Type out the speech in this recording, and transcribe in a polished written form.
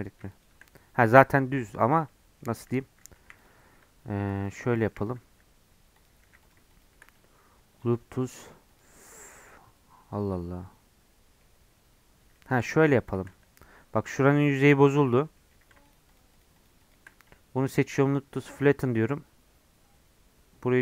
mi? Ha zaten düz ama nasıl diyeyim? Şöyle yapalım. Loop tuz. Allah Allah. Ha şöyle yapalım. Bak şuranın yüzeyi bozuldu. Bunu seçiyorum. Loop tuz flatten diyorum.